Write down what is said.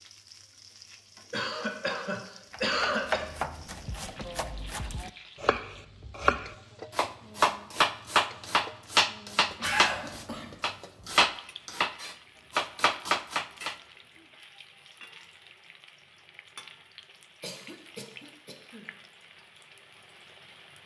(no speech)